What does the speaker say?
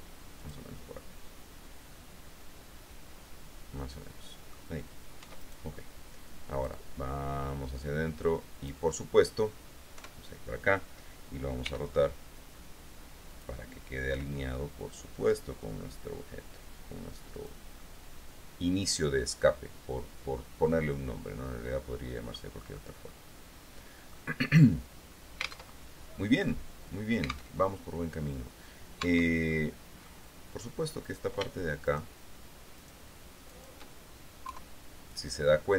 Más o menos por ahí. Más o menos. Ahí. Ok. Ahora vamos hacia adentro y por supuesto vamos a ir por acá y lo vamos a rotar para que quede alineado, por supuesto, con nuestro objeto, con nuestro inicio de escape, por ponerle un nombre, ¿no? En realidad podría llamarse de cualquier otra forma. Muy bien, vamos por buen camino. Por supuesto que esta parte de acá, si se da cuenta,